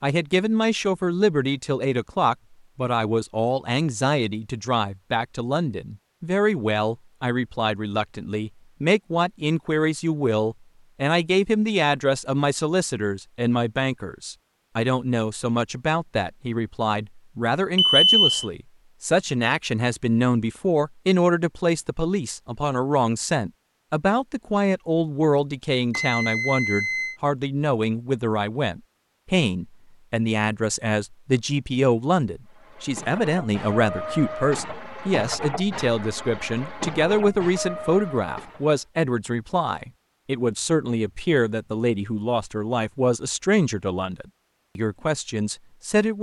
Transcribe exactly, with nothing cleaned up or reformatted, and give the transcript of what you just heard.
I had given my chauffeur liberty till eight o'clock, but I was all anxiety to drive back to London. "Very well," I replied reluctantly. "Make what inquiries you will," and I gave him the address of my solicitors and my bankers. "I don't know so much about that," he replied, rather incredulously. "Such an action has been known before in order to place the police upon a wrong scent." About the quiet old world decaying town I wandered, hardly knowing whither I went. Payne, and the address as the G P O London. She's evidently a rather cute person. Yes, a detailed description, together with a recent photograph, was Edward's reply. It would certainly appear that the lady who lost her life was a stranger to London. Your questions said it